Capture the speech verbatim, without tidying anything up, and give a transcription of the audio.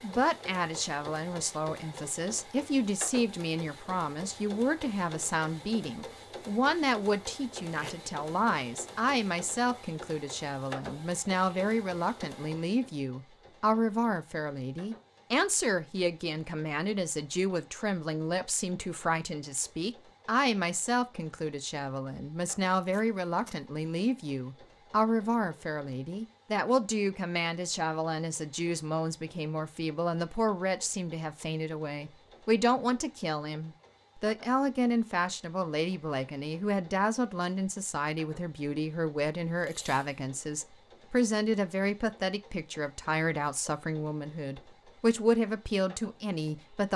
But, added Chauvelin with slow emphasis, if you deceived me in your promise, you were to have a sound beating. One that would teach you not to tell lies. I myself, concluded Chauvelin, must now very reluctantly leave you. Au revoir, fair lady. Answer, he again commanded, as the Jew with trembling lips seemed too frightened to speak. I myself, concluded Chauvelin, must now very reluctantly leave you. Au revoir, fair lady. That will do, commanded Chauvelin, as the Jew's moans became more feeble and the poor wretch seemed to have fainted away. We don't want to kill him. The elegant and fashionable Lady Blakeney, who had dazzled London society with her beauty, her wit, and her extravagances, presented a very pathetic picture of tired-out, suffering womanhood, which would have appealed to any but the